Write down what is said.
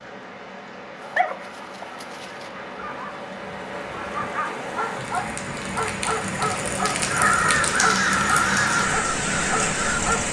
(no speech)